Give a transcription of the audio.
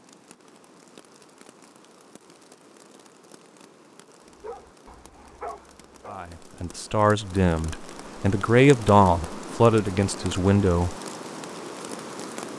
And the stars dimmed, and the gray of dawn flooded against his window.